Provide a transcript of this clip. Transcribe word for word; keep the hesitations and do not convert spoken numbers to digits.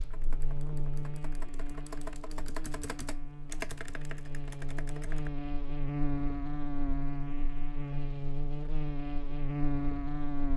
(no speech)